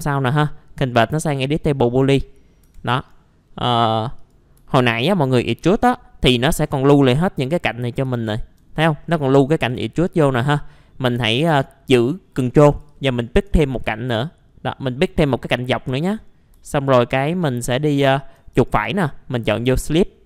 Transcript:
sao nè ha, convert nó sang editable boolean. Đó. Hồi nãy á, mọi người extrude á thì nó sẽ còn lưu lại hết những cái cạnh này cho mình này. Thấy không? Nó còn lưu cái cạnh extrude vô nè ha. Mình hãy giữ Ctrl và mình pick thêm một cạnh nữa. Đó, mình pick thêm một cái cạnh dọc nữa nhé. Xong rồi cái mình sẽ đi chuột phải nè, mình chọn vô Slip